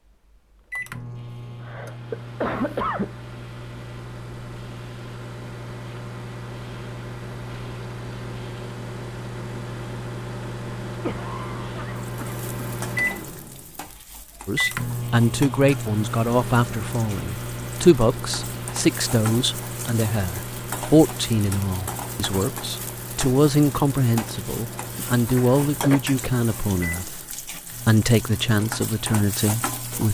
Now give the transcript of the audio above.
And 2 great ones got off after falling. 2 bucks, 6 does, and a hare. 14 in all. These works, to us incomprehensible, and do all the good you can upon earth, and take the chance of eternity